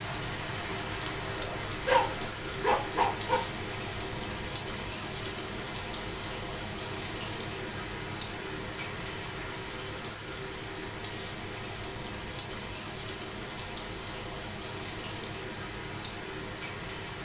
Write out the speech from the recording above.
(no speech)